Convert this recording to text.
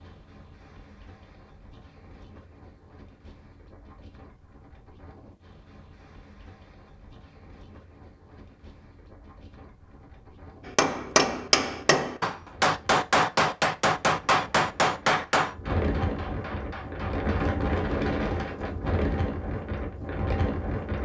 (no speech)